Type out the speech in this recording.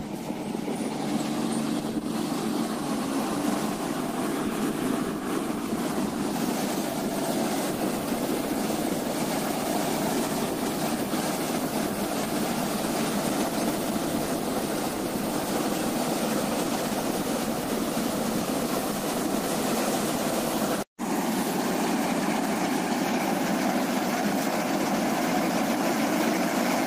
(no speech)